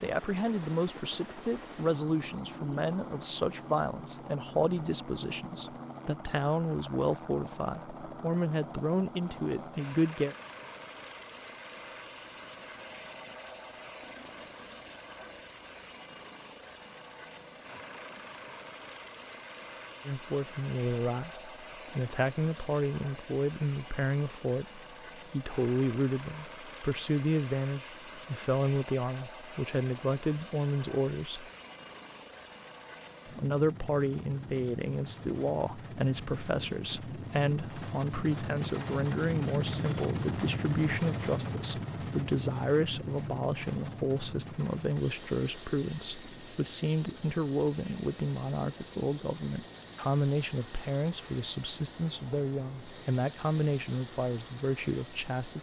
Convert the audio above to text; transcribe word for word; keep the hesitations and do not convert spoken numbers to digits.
They apprehended the most precipitate resolutions from men of such violence and haughty dispositions. The town was well fortified. Ormond had thrown into it a good garrison. Reinforcement would arrive. In attacking the party employed in repairing the fort, he totally routed them, pursued the advantage, and fell in with the army, which had neglected Ormond's orders. Another party inveighed against the law and its professors, and, on pretense of rendering more simple the distribution of justice, were desirous of abolishing the whole system of English jurisprudence, which seemed interwoven with the monarchical government. Combination of parents for the subsistence of their young, and that combination requires the virtue of chastity